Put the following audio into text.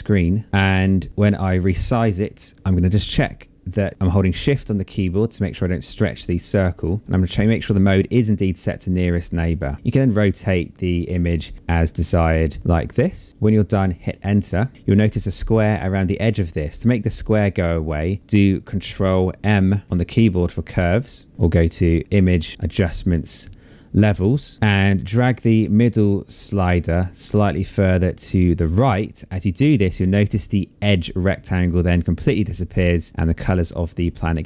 screen, and when I resize it, I'm going to just check that I'm holding shift on the keyboard to make sure I don't stretch the circle, and I'm going to try and make sure the mode is indeed set to nearest neighbor. You can then rotate the image as desired like this. When you're done, hit enter. You'll notice a square around the edge of this. To make the square go away, do Control M on the keyboard for curves, or go to Image Adjustments, Levels, and drag the middle slider slightly further to the right. As you do this, you'll notice the edge rectangle then completely disappears and the colors of the planet